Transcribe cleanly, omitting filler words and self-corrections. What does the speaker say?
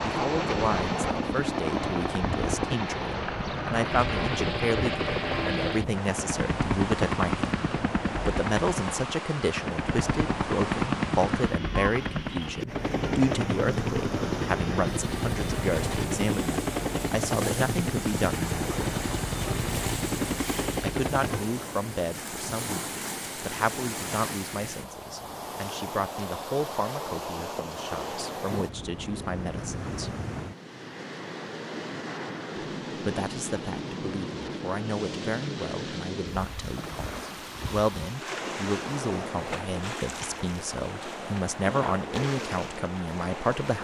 We followed the lines on the first day till we came to a steam train, and I found the engine fairly good and everything necessary to move it at my hand. But the metals in such a condition of twisted, broken, faulted, and buried confusion due to the earthquake, having run some hundreds of yards to examine them, I saw that nothing could be done. I could not move from bed for some weeks, but happily did not lose my senses, and she brought me the whole pharmacopoeia from the shops from which to choose my medicines. But that is the fact, believe me, for I know it very well, and I would not tell you all. Well then, you will easily comprehend that this being so, you must never on any account come near my part of the house